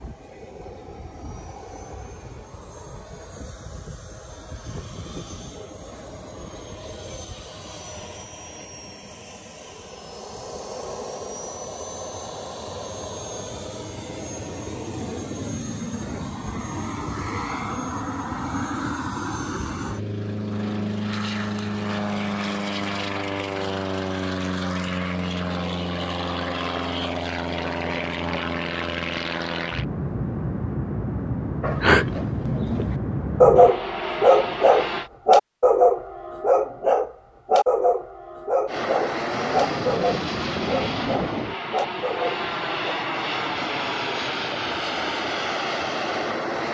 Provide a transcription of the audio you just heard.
(no speech)